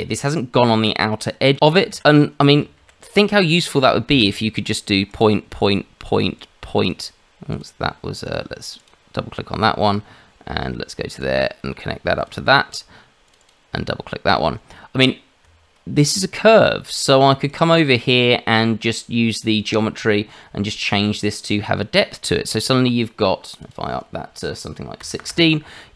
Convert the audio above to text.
This hasn't gone on the outer edge of it. And I mean, think how useful that would be if you could just do point, point, point, point. Oops, that was, let's double click on that one and let's go to there and connect that up to that and double click that one. I mean, this is a curve, so I could come over here and just use the geometry and just change this to have a depth to it. So suddenly you've got, if I up that to something like 16,